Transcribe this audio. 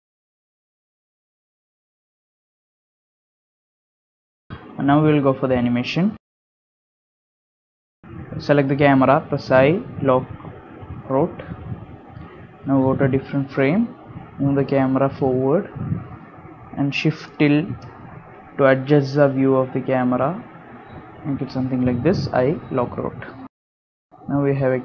Now we will go for the animation. Select the camera, press I, lock, rotate. Now go to a different frame, move the camera forward and shift till to adjust the view of the camera. Make it something like this, I, lock, rotate. Now we have a